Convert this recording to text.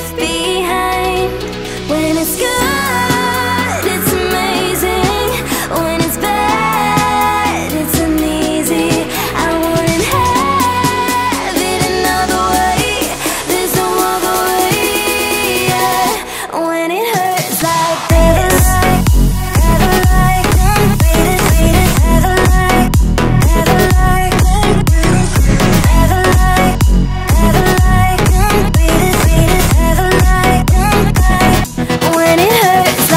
behind. When it's good, it's amazing. When it's bad, it's uneasy. I wouldn't have it another way. There's no other way, yeah. When it hurts like this,